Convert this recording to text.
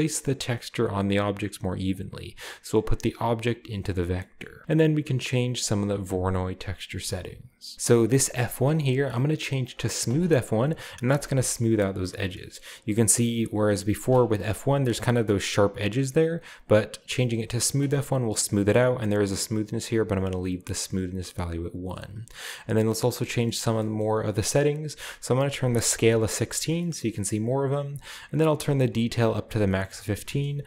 place the texture on the objects more evenly. So we'll put the object into the vector. And then we can change some of the Voronoi texture settings. So this F1 here, I'm going to change to smooth F1, and that's going to smooth out those edges. You can see, whereas before with F1, there's kind of those sharp edges there, but changing it to smooth F1 will smooth it out, and there is a smoothness here, but I'm going to leave the smoothness value at 1. And then let's also change some more of the settings. So I'm going to turn the scale to 16 so you can see more of them, and then I'll turn the detail up to the max of 15,